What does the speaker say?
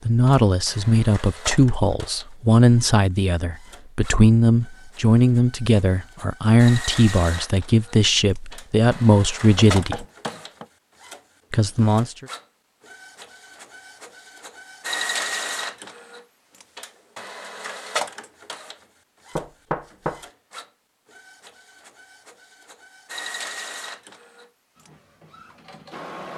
The Nautilus is made up of two hulls, one inside the other. Between them, joining them together, are iron T-bars that give this ship the utmost rigidity. Because the monster...